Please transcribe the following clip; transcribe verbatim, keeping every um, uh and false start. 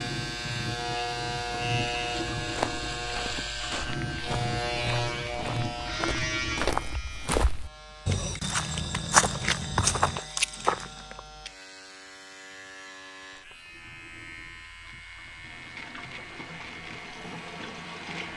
(no speech)